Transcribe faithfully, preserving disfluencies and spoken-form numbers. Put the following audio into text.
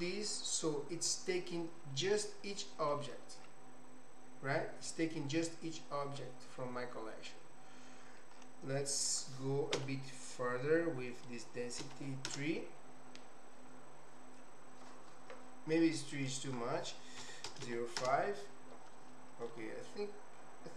this, so it's taking just each object, right? It's taking just each object from my collection. Let's go a bit further with this density three. Maybe this three is too much. zero point five. Okay, I think